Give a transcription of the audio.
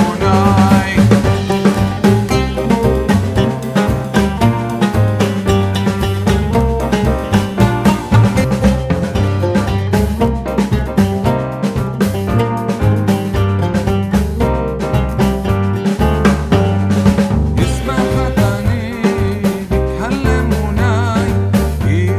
(no speech)